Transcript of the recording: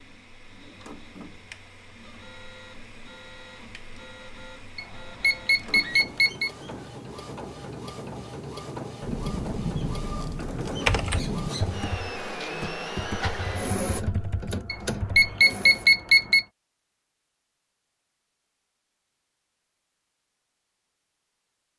(no speech)